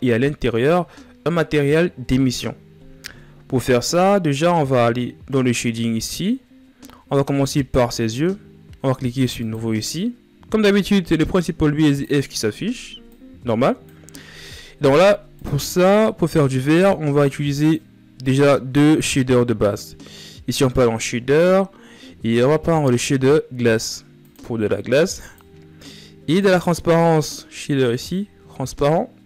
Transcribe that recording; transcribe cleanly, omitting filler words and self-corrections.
et à l'intérieur un matériel d'émission. Pour faire ça, déjà on va aller dans le shading ici. On va commencer par ses yeux. On va cliquer sur nouveau ici. Comme d'habitude, c'est le principal BSDF qui s'affiche. Normal. Donc là, pour ça, pour faire du vert, on va utiliser déjà 2 shaders de base. Ici on parle en shader. Et on va prendre le shader glace pour de la glace. Et de la transparence, shader ici, transparent.